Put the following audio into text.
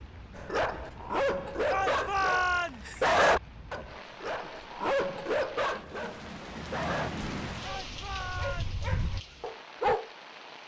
Advance! Advance!